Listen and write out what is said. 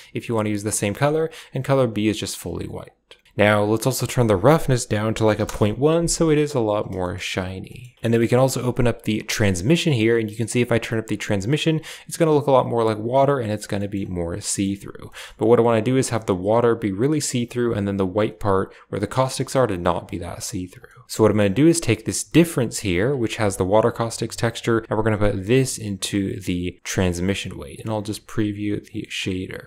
if you want to use the same color, and color B is just fully white. Now let's also turn the roughness down to like a 0.1 so it is a lot more shiny. And then we can also open up the transmission here, and you can see if I turn up the transmission, it's going to look a lot more like water and it's going to be more see-through. But what I want to do is have the water be really see-through and then the white part where the caustics are to not be that see-through. So what I'm going to do is take this difference here, which has the water caustics texture, and we're going to put this into the transmission weight, and I'll just preview the shader.